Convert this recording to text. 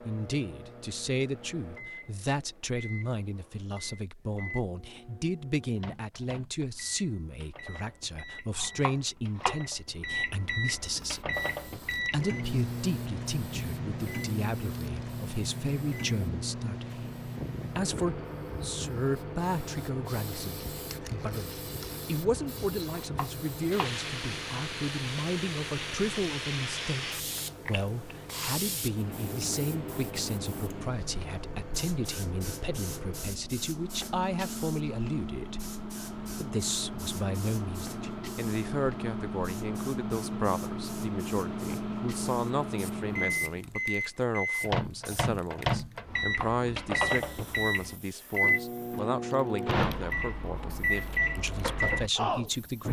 Indeed, to say the truth, that trait of mind in the philosophic Bonbon did begin at length to assume a character of strange intensity and mysticism, and appeared deeply tinctured with the diablerie of his very German study. As for Sir Patrick O'Grandison, Baron, it wasn't for the likes of his reverence to be after the minding of a trifle of a mistake. Well, had it been if the same quick sense of propriety had attended him in the peddling propensity to which I have formerly alluded, but this was by no means the case. In the third category, he included those brothers, the majority, who saw nothing in Freemasonry but the external forms and ceremonies, and prized the strict performance of these forms, without troubling to know their purport or significance. In his profession, he took the great